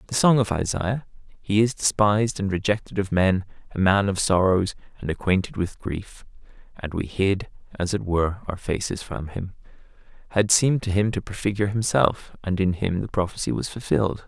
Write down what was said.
The Song of Isaiah. He is despised and rejected of men, a man of sorrows and acquainted with grief. And we hid, as it were, our faces from him. Had seemed to him to prefigure himself, and in him the prophecy was fulfilled.